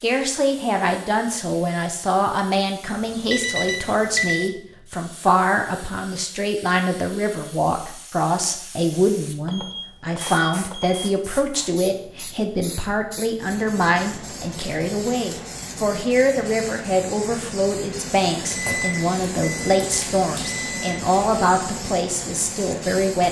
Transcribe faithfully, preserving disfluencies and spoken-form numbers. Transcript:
Scarcely had I done so when I saw a man coming hastily towards me from far upon the straight line of the river walk across, a wooden one. I found that the approach to it had been partly undermined and carried away, for here the river had overflowed its banks in one of the late storms, and all about the place was still very wet